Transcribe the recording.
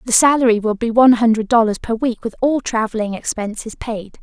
The salary will be $100 per week with all traveling expenses paid.